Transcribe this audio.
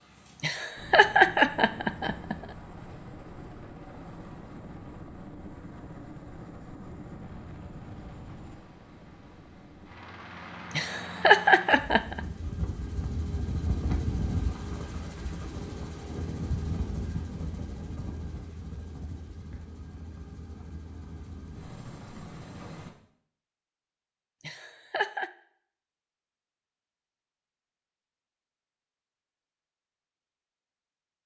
(no speech)